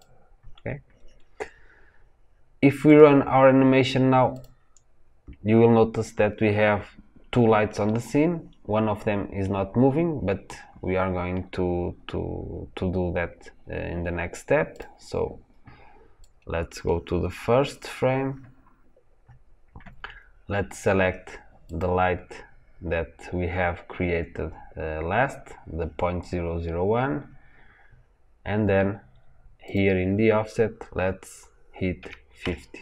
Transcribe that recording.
Okay. If we run our animation now, you will notice that we have two lights on the scene. One of them is not moving, but we are going to do that in the next step. So let's go to the first frame. Let's select the light that we have created last, the 0.001, and then here in the offset let's hit 50.